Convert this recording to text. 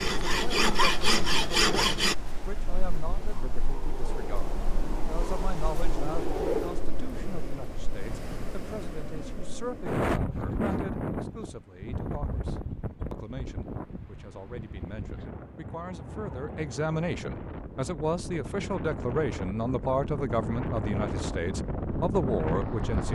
which I am not at liberty to disregard. Because of my knowledge that in the Constitution of the United States, the President is usurping power granted exclusively to Congress. Proclamation, which has already been mentioned, requires further examination, as it was the official declaration on the part of the government of the United States of the war which ensued.